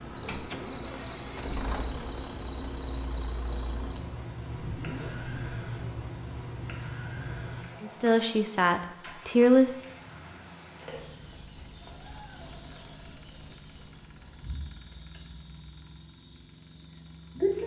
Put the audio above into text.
And still she sat, tearless